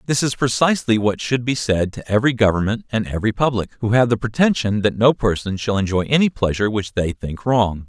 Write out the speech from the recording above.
This is precisely what should be said to every government and every public who have the pretension that no person shall enjoy any pleasure which they think wrong.